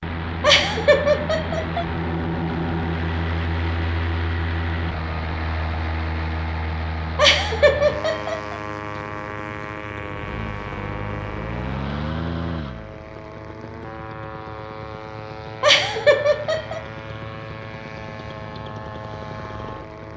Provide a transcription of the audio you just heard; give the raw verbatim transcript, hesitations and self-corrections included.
(no speech)